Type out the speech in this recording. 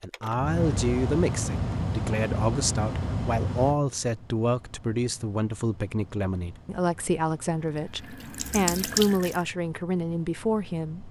and I'll do the mixing," declared August Stout, while all set to work to produce the wonderful picnic lemonade. Alexei Alexandrovich, and gloomily ushering Karenin in before him,